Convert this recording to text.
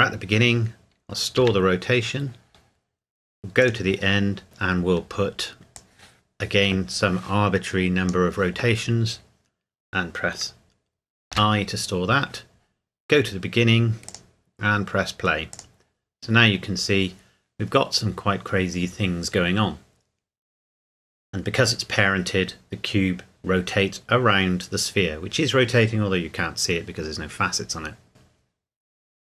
At the beginning, I'll store the rotation, we'll go to the end, and we'll put again some arbitrary number of rotations and press I to store that. Go to the beginning and press play. So now you can see we've got some quite crazy things going on. And because it's parented, the cube rotates around the sphere, which is rotating, although you can't see it because there's no facets on it.